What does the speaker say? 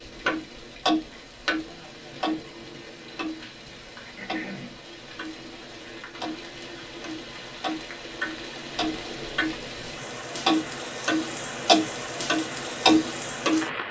(no speech)